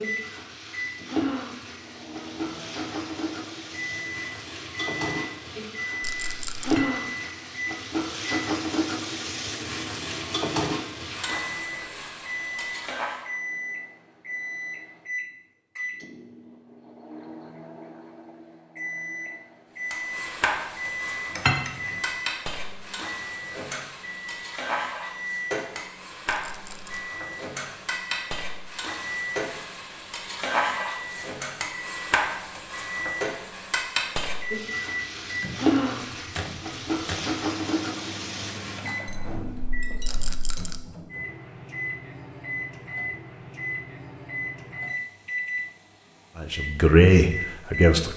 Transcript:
Some grey against the